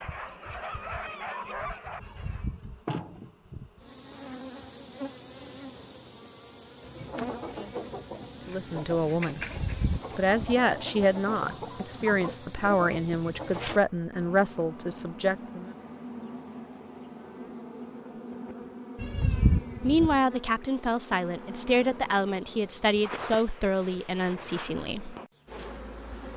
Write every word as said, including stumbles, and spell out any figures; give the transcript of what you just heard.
Listen to a woman. But as yet she had not experienced the power in him which could threaten and wrestle to subject women. Meanwhile the captain fell silent and stared at the element he had studied so thoroughly and unceasingly.